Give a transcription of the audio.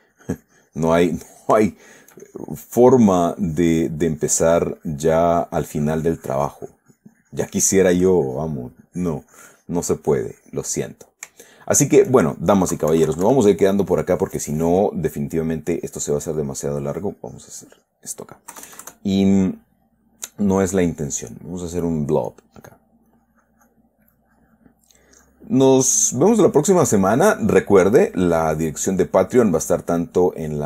No hay forma de empezar ya al final del trabajo. Ya quisiera yo, vamos, no se puede, lo siento. Así que, bueno, damas y caballeros, nos vamos a ir quedando por acá porque si no, definitivamente esto se va a hacer demasiado largo. Vamos a hacer esto acá. Y no es la intención. Vamos a hacer un blob acá. Nos vemos la próxima semana. Recuerde, la dirección de Patreon va a estar tanto en la